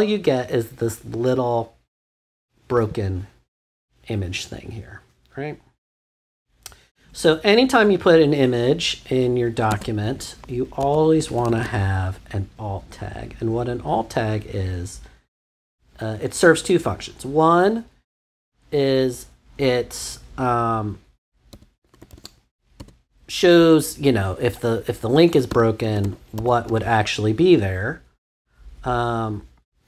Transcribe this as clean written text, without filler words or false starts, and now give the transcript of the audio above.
all you get is this little broken image thing here, right? So anytime you put an image in your document, you always want to have an alt tag. And what an alt tag is, it serves two functions. One is it shows, you know, if the link is broken, what would actually be there.